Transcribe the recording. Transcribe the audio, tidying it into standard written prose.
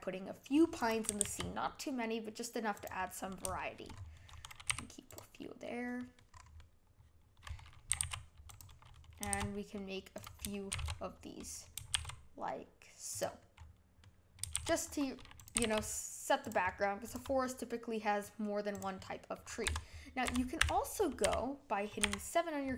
putting a few pines in the scene. Not too many, but just enough to add some variety. And keep a few there. And we can make a few of these like so. Just to, you know, set the background, because the forest typically has more than one type of tree. Now you can also go by hitting 7 on your